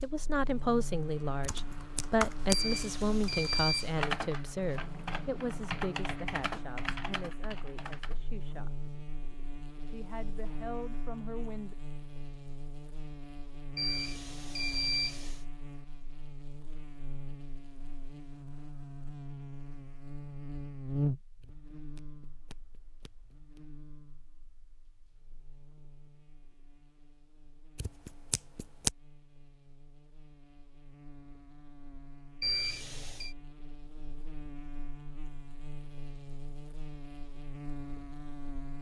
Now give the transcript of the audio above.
It was not imposingly large, but, as Mrs. Wilmington caused Annie to observe, it was as big as the hat shops and as ugly as the shoe shops. She had beheld from her window